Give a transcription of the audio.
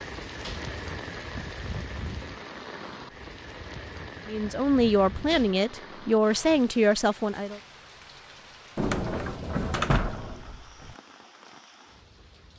Means only you're planning it. You're saying to yourself when idle.